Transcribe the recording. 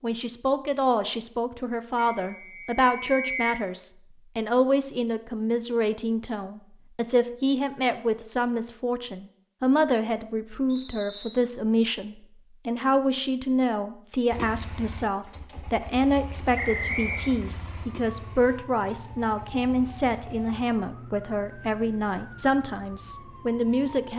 When she spoke at all, she spoke to her father about church matters, and always in a commiserating tone, as if he had met with some misfortune. Her mother had reproved her for this omission, and how was she to know, Thea asked herself, that Anna expected to be teased because Bert Rice now came and sat in a hammock with her every night. Sometimes, when the music